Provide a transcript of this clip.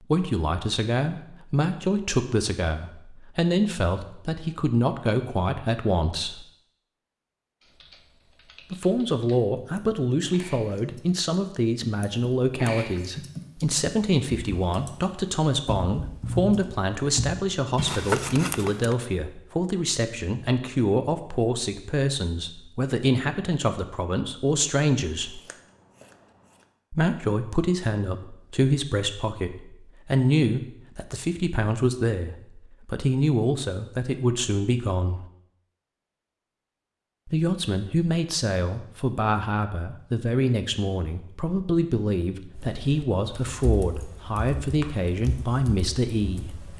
"Won't you light a cigar?" Mountjoy took the cigar, and then felt that he could not go quite at once. The forms of law are but loosely followed in some of these marginal localities. In 1751, Dr. Thomas Bond formed a plan to establish a hospital in Philadelphia for the reception and cure of poor sick persons, whether inhabitants of the province or strangers. Mountjoy put his hand up to his breast pocket and knew that the £50 was there, but he knew also that it would soon be gone. The yachtsman who made sail for Bar Harbour the very next morning probably believed that he was a fraud hired for the occasion by Mr. E.